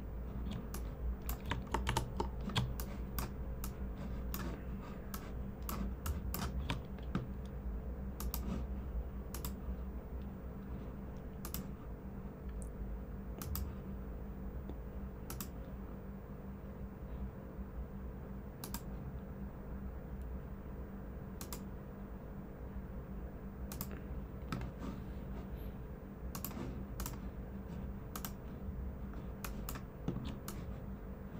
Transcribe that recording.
(no speech)